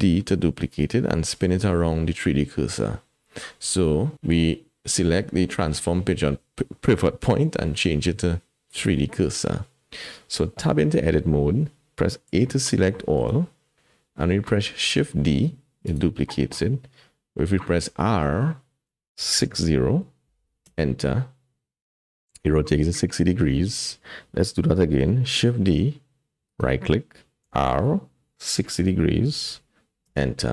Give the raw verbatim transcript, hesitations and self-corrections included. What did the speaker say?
D to duplicate it and spin it around the three D cursor. So we select the transform pigeon pivot point and change it to three D cursor. So tab into edit mode, press A to select all, and we press Shift D, it duplicates it. If we press R, sixty, enter, it rotates it sixty degrees. Let's do that again. Shift D, right click, R, sixty degrees, enter.